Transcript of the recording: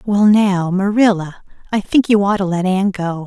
Well now, Marilla, I think you ought to let Anne go.